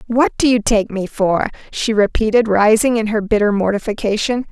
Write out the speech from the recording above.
"What do you take me for?" she repeated, rising in her bitter mortification.